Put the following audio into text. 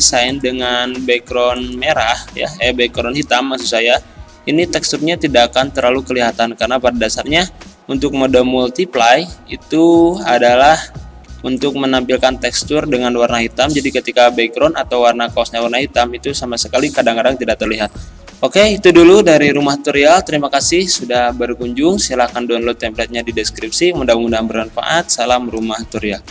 desain dengan background merah ya, background hitam maksud saya, ini teksturnya tidak akan terlalu kelihatan karena pada dasarnya untuk mode multiply itu adalah untuk menampilkan tekstur dengan warna hitam. Jadi ketika background atau warna kaosnya warna hitam itu sama sekali kadang-kadang tidak terlihat. Oke, itu dulu dari Rumah Tutorial. Terima kasih sudah berkunjung. Silahkan download template-nya di deskripsi. Mudah-mudahan bermanfaat. Salam Rumah Tutorial.